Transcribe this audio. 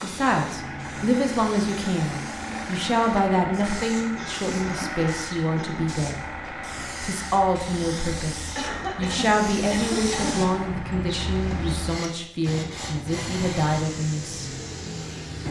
Besides, live as long as you can. You shall by that nothing shorten the space you are to be there. 'Tis all to no purpose. You shall be every wish as long in the condition you so much fear, as if you had died openly.